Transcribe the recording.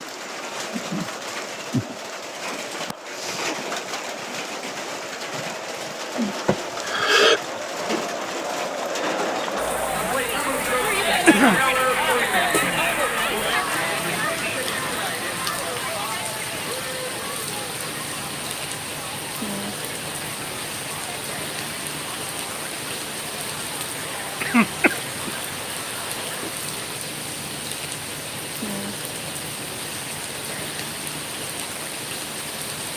(no speech)